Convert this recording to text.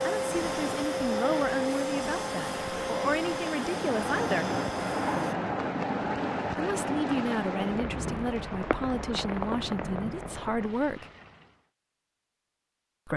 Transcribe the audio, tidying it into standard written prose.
I don't see that there's anything low or unworthy about that, or anything ridiculous either. I must leave you now to write an interesting letter to my politician in Washington, and it's hard work.